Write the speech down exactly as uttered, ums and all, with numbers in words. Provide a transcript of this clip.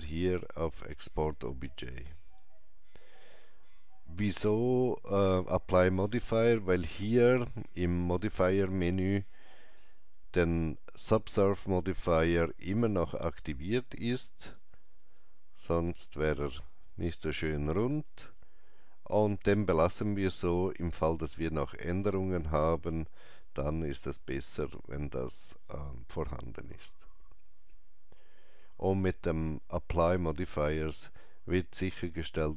hier auf Export O B J. Wieso äh, Apply Modifier? Weil hier im Modifier-Menü den Subsurf Modifier immer noch aktiviert ist, sonst wäre er nicht so schön rund. Und den belassen wir so. Im Fall, dass wir noch Änderungen haben, dann ist es besser, wenn das äh, vorhanden ist. Und mit dem Apply Modifiers wird sichergestellt,